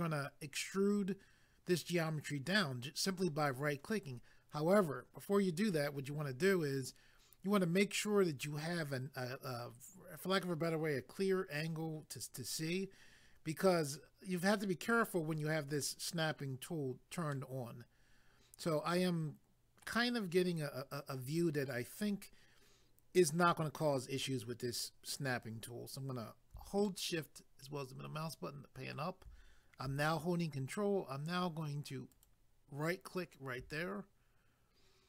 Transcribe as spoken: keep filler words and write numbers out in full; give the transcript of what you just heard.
going to extrude this geometry down simply by right clicking. However, before you do that, what you want to do is you want to make sure that you have an, a, a, for lack of a better way, a clear angle to, to see, because you have to be careful when you have this snapping tool turned on. So I am kind of getting a, a, a view that I think is not going to cause issues with this snapping tool. So I'm going to hold shift as well as the middle mouse button to pan up. I'm now holding control. I'm now going to right click right there.